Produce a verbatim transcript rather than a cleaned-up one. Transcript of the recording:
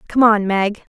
Come on, Meg.